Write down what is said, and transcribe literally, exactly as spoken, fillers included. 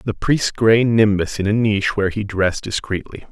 The priest gray nimbus in a niche where he dressed discreetly.